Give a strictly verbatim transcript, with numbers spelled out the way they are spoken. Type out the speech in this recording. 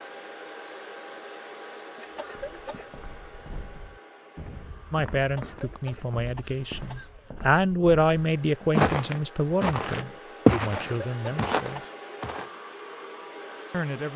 My parents took me for my education, and where I made the acquaintance of Mister Warrington, who my children never saw. Turn it every